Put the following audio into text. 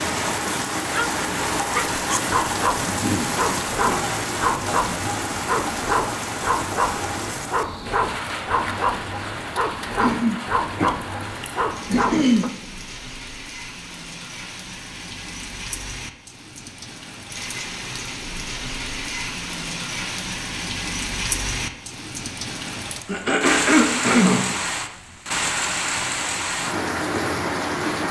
(no speech)